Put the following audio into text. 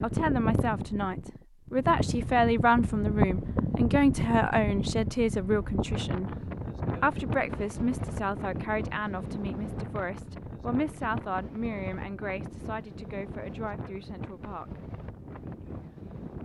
I'll tell them myself tonight." With that she fairly ran from the room, and going to her own shed tears of real contrition. After breakfast Mr. Southard carried Anne off to meet Mr. Forrest, while Miss Southard, Miriam and Grace decided to go for a drive through Central Park.